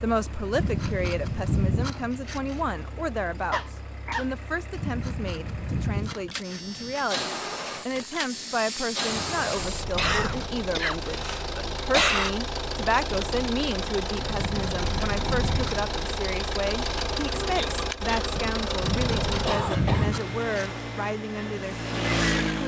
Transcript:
The most prolific period of pessimism comes at 21 or thereabouts, when the first attempt is made to translate dreams into reality, an attempt by a person not over-skillful in either language. Personally, tobacco sent me into a deep pessimism when I first took it up in a serious way. He expects that scoundrel really to be present and, as it were, writhing under their feet.